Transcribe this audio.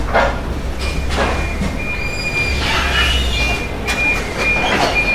(no speech)